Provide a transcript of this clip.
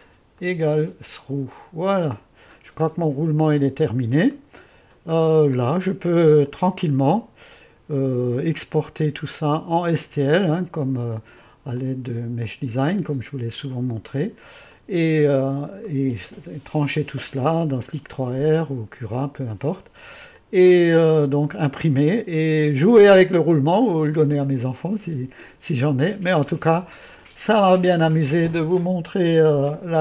égale through. Voilà, je crois que mon roulement il est terminé. Là, je peux tranquillement exporter tout ça en STL, hein, comme à l'aide de Mesh Design, comme je vous l'ai souvent montré, et trancher tout cela dans Slic 3R ou Cura, peu importe, et donc imprimer et jouer avec le roulement ou le donner à mes enfants si j'en ai. Mais en tout cas, ça m'a bien amusé de vous montrer la